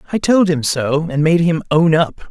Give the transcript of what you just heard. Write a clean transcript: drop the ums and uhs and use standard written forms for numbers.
I told him so and made him own up.